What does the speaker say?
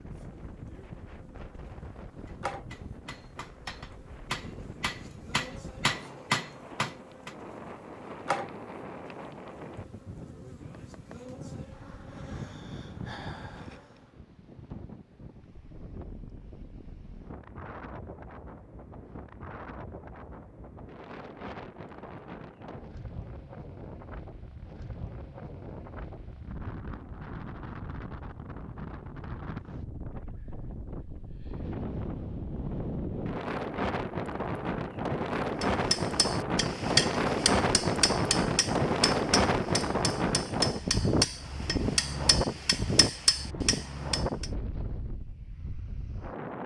(no speech)